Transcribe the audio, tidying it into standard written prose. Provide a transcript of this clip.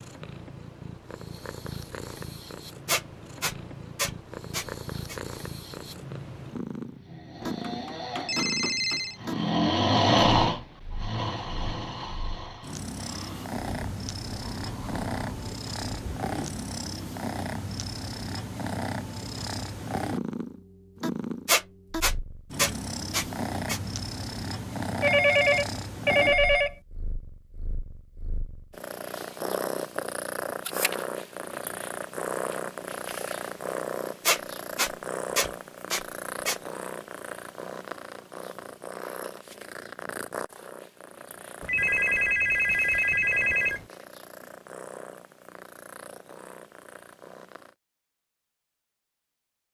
(no speech)